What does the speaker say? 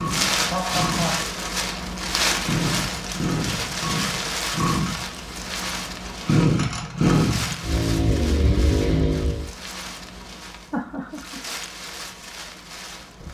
(no speech)